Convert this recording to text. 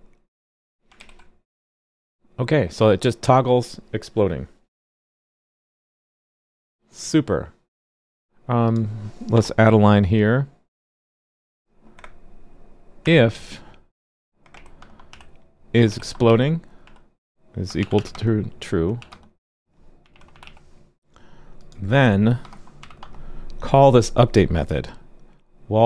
Okay, so it just toggles exploding. Super. Let's add a line here. If is exploding is equal to true, then call this update method.